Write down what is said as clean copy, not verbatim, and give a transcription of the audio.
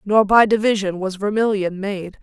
nor by division was vermilion made.